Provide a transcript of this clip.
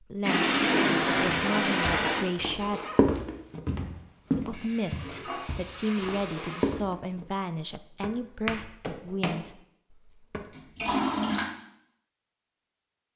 Land was nothing but a grey shadow of mist that seemed ready to dissolve and vanish at any breath of wind.